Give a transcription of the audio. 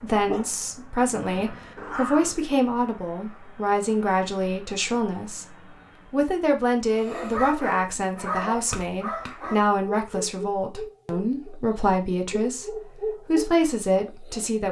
Thence, presently, her voice became audible, rising gradually to shrillness. With it there blended the rougher accents of the housemaid, now in reckless revolt. "Replied Beatrice. "Whose place is it to see that